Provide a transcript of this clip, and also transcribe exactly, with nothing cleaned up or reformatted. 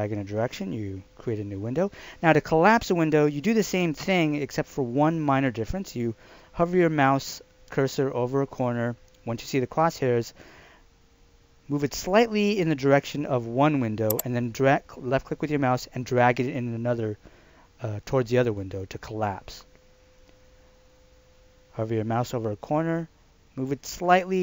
in a direction, you create a new window. Now to collapse a window, you do the same thing except for one minor difference. You hover your mouse cursor over a corner. Once you see the crosshairs, move it slightly in the direction of one window, and then drag, left click with your mouse and drag it in another uh, towards the other window to collapse. Hover your mouse over a corner, move it slightly